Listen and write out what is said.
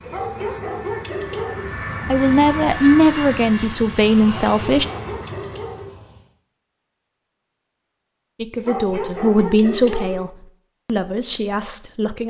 I will never again be so vain and selfish. Speak of the daughter who had been so pale. Lovers, she asked, looking